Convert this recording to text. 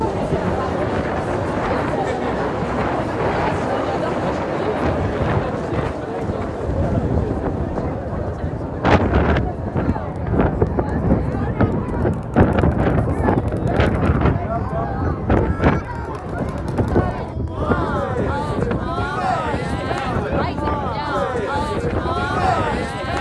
(no speech)